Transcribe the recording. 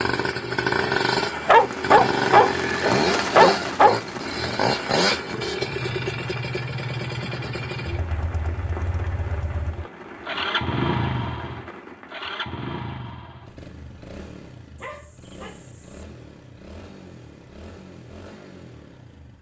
(no speech)